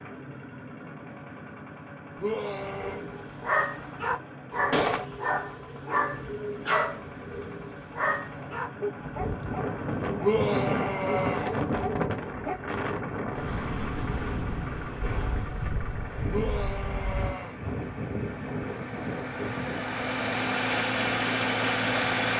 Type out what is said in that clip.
(no speech)